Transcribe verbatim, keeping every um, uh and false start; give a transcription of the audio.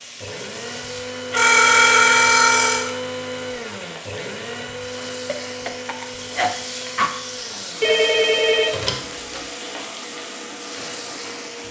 (no speech)